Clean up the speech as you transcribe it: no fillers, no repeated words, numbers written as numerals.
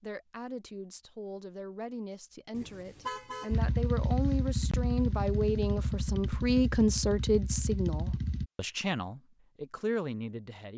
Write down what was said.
Their attitudes told of their readiness to enter it, and that they were only restrained by waiting for some pre-concerted signal. Channel, it clearly needed to head